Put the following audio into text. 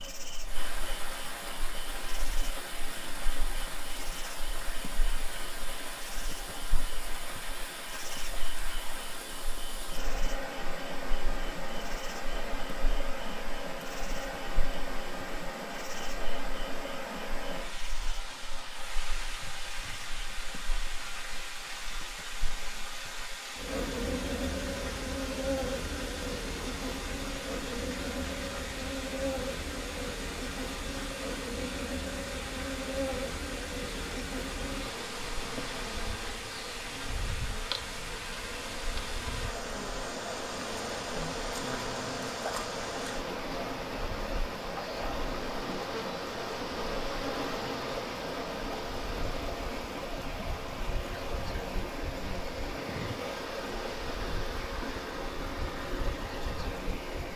(no speech)